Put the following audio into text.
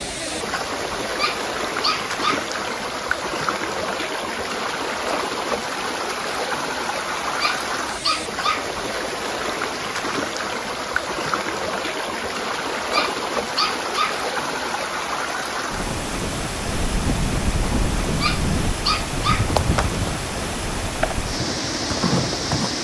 (no speech)